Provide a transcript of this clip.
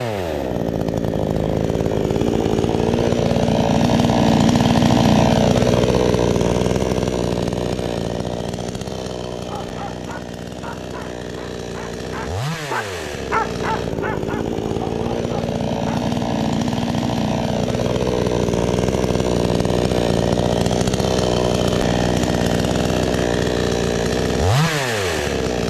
(no speech)